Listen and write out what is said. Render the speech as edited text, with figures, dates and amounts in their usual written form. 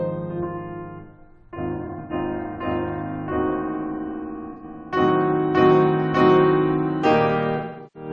(no speech)